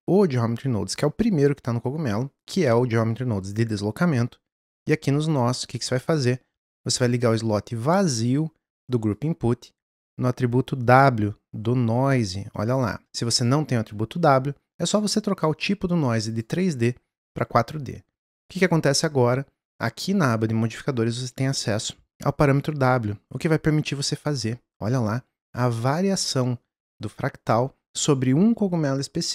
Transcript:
o Geometry Nodes, que é o primeiro que está no cogumelo, que é o Geometry Nodes de deslocamento. E aqui nos nossos, o que você vai fazer? Você vai ligar o slot vazio do Group Input no atributo W do Noise. Olha lá, se você não tem o atributo W, é só você trocar o tipo do Noise de 3D para 4D. O que acontece agora? Aqui na aba de modificadores você tem acesso ao parâmetro W, o que vai permitir você fazer, olha lá, a variação do fractal sobre um cogumelo específico.